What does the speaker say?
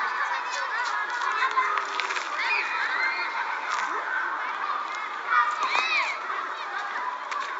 (no speech)